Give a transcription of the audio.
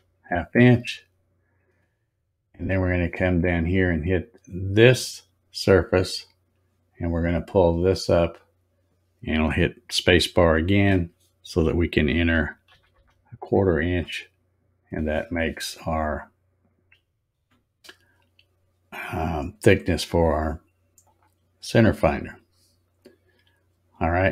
1/2 inch. And then we're going to come down here and hit this surface, and we're going to pull this up, and it'll hit spacebar again so that we can enter a 1/4 inch, and that makes our thickness for our center finder. All right.